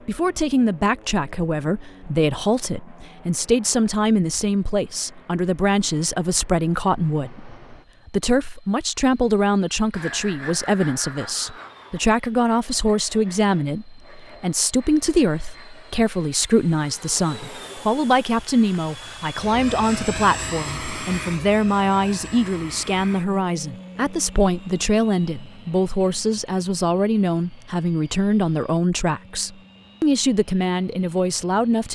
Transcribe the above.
Before taking the backtrack, however, they had halted and stayed some time in the same place, under the branches of a spreading cottonwood. The turf, much trampled around the trunk of the tree, was evidence of this. The tracker got off his horse to examine it, and stooping to the earth, carefully scrutinized the sign. Followed by Captain Nemo, I climbed onto the platform, and from there my eyes eagerly scanned the horizon. At this point, the trail ended, both horses, as was already known, having returned on their own tracks. I issued the command in a voice loud enough to